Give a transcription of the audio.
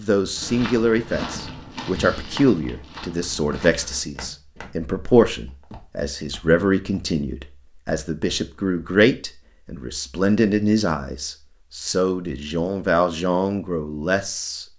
those singular effects which are peculiar to this sort of ecstasies, in proportion as his reverie continued. As the bishop grew great and resplendent in his eyes, so did Jean Valjean grow less